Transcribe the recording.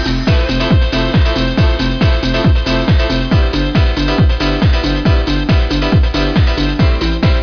(no speech)